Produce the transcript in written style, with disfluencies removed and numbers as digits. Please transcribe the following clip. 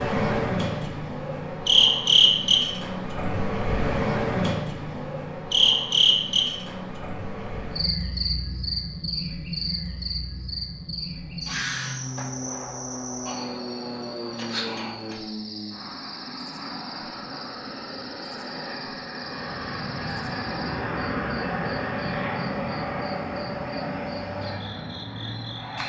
(no speech)